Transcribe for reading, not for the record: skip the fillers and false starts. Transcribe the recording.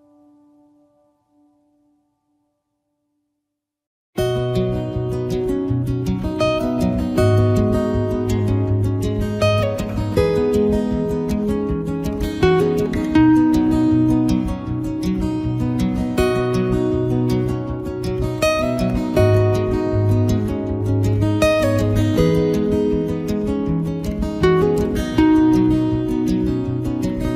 (no speech)